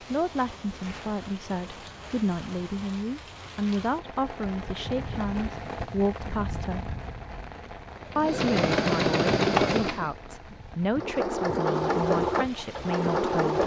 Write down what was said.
Lord Lackington quietly said, "Good night, Lady Henry," and without offering to shake hands, walked past her. "Eyes limit, my boy, look out. No tricks with me, or my friendship may not hold.